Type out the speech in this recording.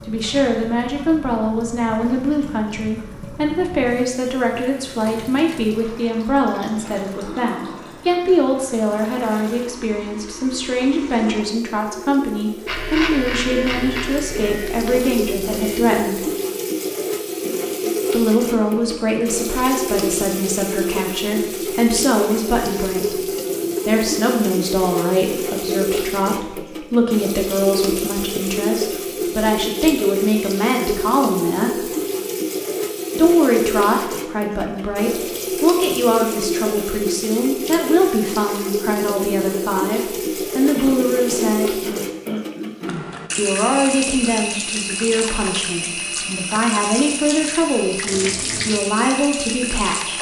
To be sure, the magic umbrella was now in the Blue Country, and the fairies that directed its flight might be with the umbrella instead of with them. Yet the old sailor had already experienced some strange adventures in Trot's company, and knew she had managed to escape every danger that had threatened. The little girl was greatly surprised by the suddenness of her capture, and so was Button-Bright. "They're snub-nosed all right," observed Trot, looking at the girls with much interest, "but I should think it would make 'em mad to call 'em that." "Don't worry, Trot," cried Button-Bright. "We'll get you out of this trouble pretty soon. That will be fun," cried all the other 5, and the Boolooroo said, "You are already condemned to severe punishment, and if I have any further trouble with you, you are liable to be patched."